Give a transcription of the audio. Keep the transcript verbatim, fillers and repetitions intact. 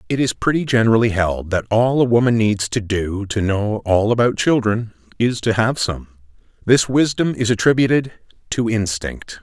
It is pretty generally held that all a woman needs to do to know all about children is to have some. This wisdom is attributed to instinct.